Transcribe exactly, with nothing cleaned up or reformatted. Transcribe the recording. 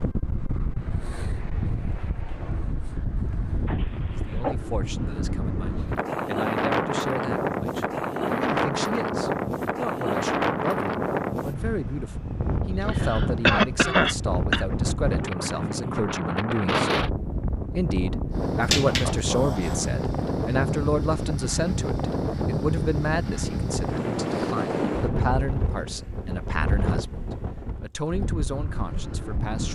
It's the only fortune that has come in my life, and I endeavor to share that with my children. I think she is. Not what I should be lovely, but very beautiful. He now felt that he might accept the stall without discredit to himself as a clergyman in doing so. Indeed, after what Mister Sowerby had said, and after Lord Lufton's assent to it, it would have been madness, he considered, to decline the pattern parson and a pattern husband, atoning to his own conscience for past